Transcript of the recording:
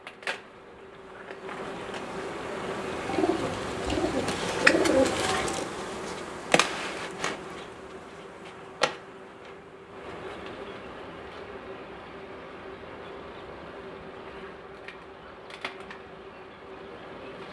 (no speech)